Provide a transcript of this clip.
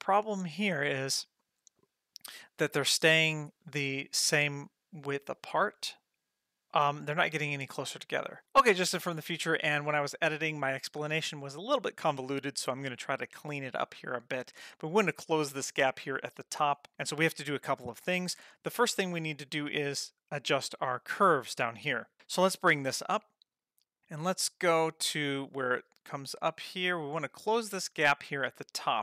problem here is that they're staying the same width apart. They're not getting any closer together. Okay, Justin from the future, and when I was editing, my explanation was a little bit convoluted, so I'm going to try to clean it up here a bit. But we're going to close this gap here at the top, and so we have to do a couple of things. The first thing we need to do is adjust our curves down here. So let's bring this up, and let's go to where it comes up here. We want to close this gap here at the top.